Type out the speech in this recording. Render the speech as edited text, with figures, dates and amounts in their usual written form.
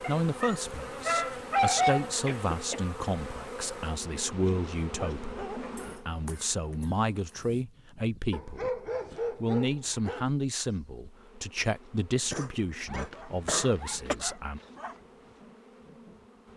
Now, in the first place, a state so vast and complex as this world utopia, and with so migratory a people, will need some handy symbol to check the distribution of services and